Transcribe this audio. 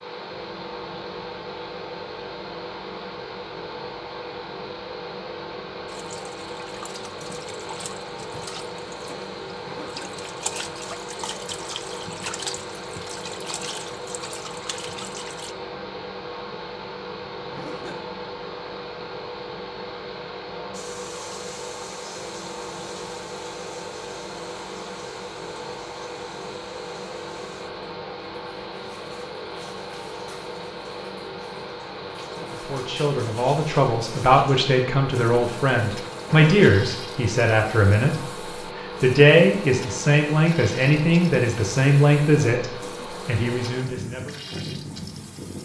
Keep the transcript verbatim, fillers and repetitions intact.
Poor children of all the troubles about which they had come to their old friend. "My dears," he said after a minute, "the day is the same length as anything that is the same length as it." And he resumed his never